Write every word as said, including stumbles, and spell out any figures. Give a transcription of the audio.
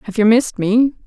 Have you missed me?